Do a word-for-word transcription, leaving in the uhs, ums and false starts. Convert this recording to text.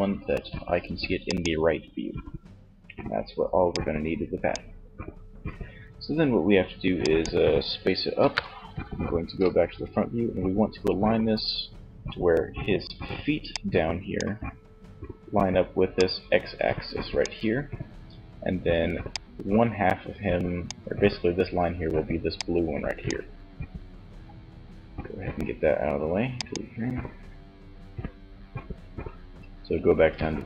one that I can see it in the right view. That's what all we're going to need is the path. So then what we have to do is uh, space it up. I'm going to go back to the front view, and we want to align this to where his feet down here line up with this x-axis right here, and then one half of him, or basically this line here, will be this blue one right here. Go ahead and get that out of the way. So go back down to